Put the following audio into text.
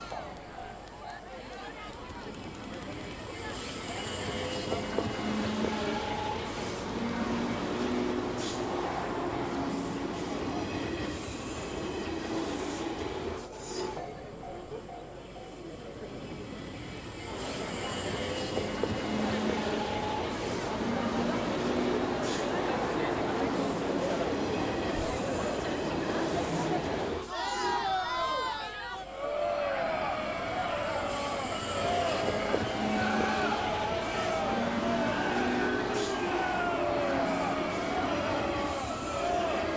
(no speech)